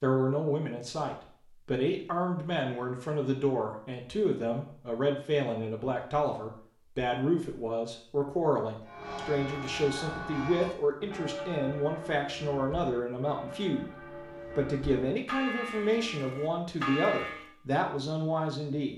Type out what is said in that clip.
There were no women in sight, but 8 armed men were in front of the door, and 2 of them, a red Phelan and a black Tolliver, bad roof it was, were quarreling, stranging to show sympathy with or interest in one faction or another in a mountain feud. But to give any kind of information of one to the other, that was unwise indeed.